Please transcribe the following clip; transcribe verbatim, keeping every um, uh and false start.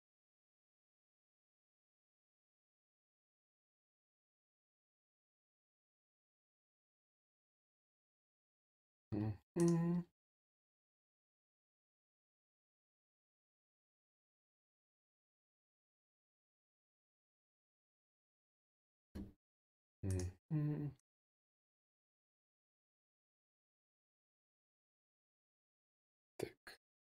Mm-hmm. Mm-hmm. Thick.